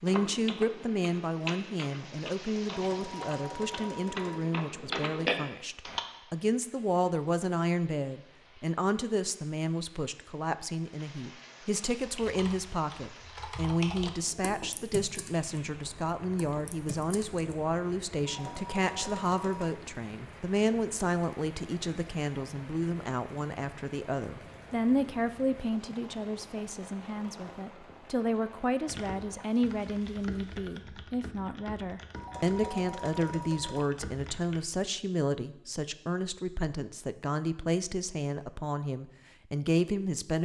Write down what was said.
Ling Chu gripped the man by one hand and, opening the door with the other, pushed him into a room which was barely furnished. Against the wall there was an iron bed, and onto this the man was pushed, collapsing in a heap. His tickets were in his pocket, and when he dispatched the district messenger to Scotland Yard, he was on his way to Waterloo Station to catch the Havre boat train. The man went silently to each of the candles and blew them out one after the other. Then they carefully painted each other's faces and hands with it, till they were quite as red as any red Indian need be, if not redder. Mendicant uttered these words in a tone of such humility, such earnest repentance, that Gandhi placed his hand upon him and gave him his benefit